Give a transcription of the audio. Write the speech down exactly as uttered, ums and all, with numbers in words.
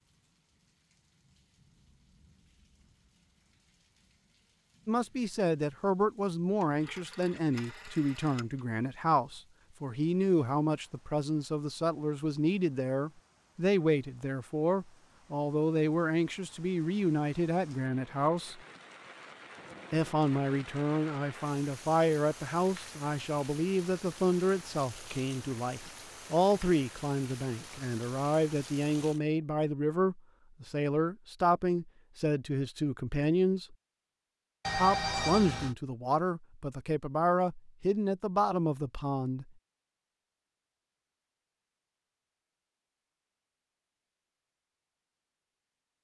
It must be said that Herbert was more anxious than any to return to Granite House, for he knew how much the presence of the settlers was needed there. They waited, therefore, although they were anxious to be reunited at Granite House. If on my return I find a fire at the house, I shall believe that the thunder itself came to life. All three climbed the bank and arrived at the angle made by the river. The sailor, stopping, said to his two companions, Top plunged into the water, but the capybara hidden at the bottom of the pond.